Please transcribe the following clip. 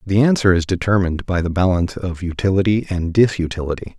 The answer is determined by the balance of utility and disutility.